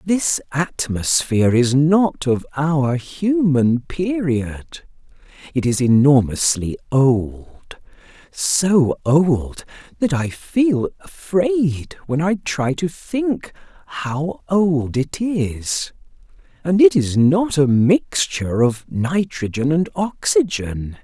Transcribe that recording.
This atmosphere is not of our human period. It is enormously old, so old that I feel afraid when I try to think how old it is. And it is not a mixture of nitrogen and oxygen.